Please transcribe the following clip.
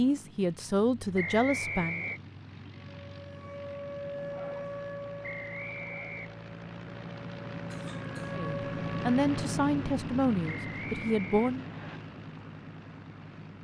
These he had sold to the jealous Spaniard. And then to sign testimonials that he had borne